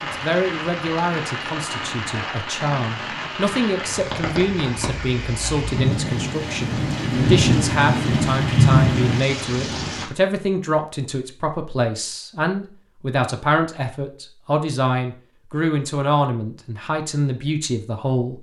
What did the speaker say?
Its very irregularity constituted a charm. Nothing except convenience had been consulted in its construction. Additions had from time to time been made to it, but everything dropped into its proper place, and, without apparent effort or design, grew into an ornament and heightened the beauty of the whole.